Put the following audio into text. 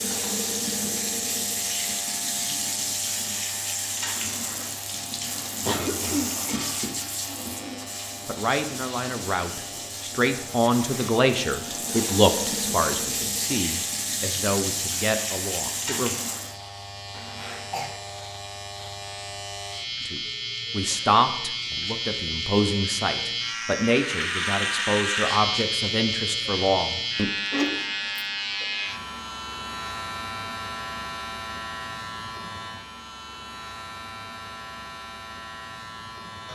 But right in our line of route, straight onto the glacier, it looked, as far as we could see, as though we could get along. We stopped and looked at the imposing sight, but nature did not expose her objects of interest for long.